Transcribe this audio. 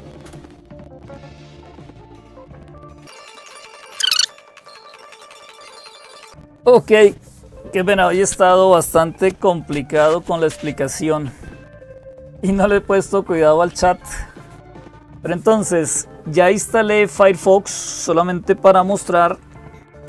Ok, qué pena, hoy he estado bastante complicado con la explicación y no le he puesto cuidado al chat. Pero entonces, ya instalé Firefox solamente para mostrar